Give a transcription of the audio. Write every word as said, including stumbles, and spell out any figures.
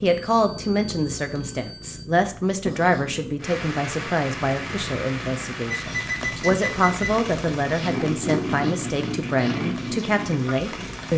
He had called to mention the circumstance, lest Mister Driver should be taken by surprise by official investigation. Was it possible that the letter had been sent by mistake to Brandon, to Captain Lake?